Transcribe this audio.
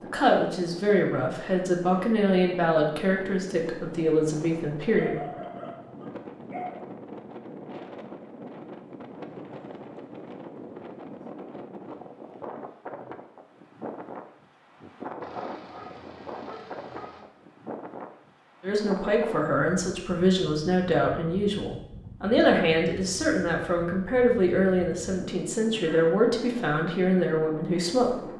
The cut, which is very rough, has a bacchanalian ballad characteristic of the Elizabethan period. There is no pipe for her, and such provision was no doubt unusual. On the other hand, it is certain that from comparatively early in the 17th century there were to be found here and there women who smoked.